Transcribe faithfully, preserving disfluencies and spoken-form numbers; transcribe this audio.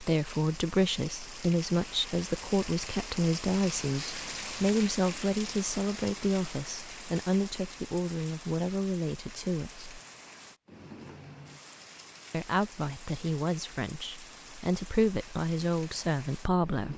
Therefore Dubricius, inasmuch as the court was kept in his diocese, made himself ready to celebrate the office, and undertook the ordering of whatever related to it. Outright that he was French, and to prove it by his old servant Pablo,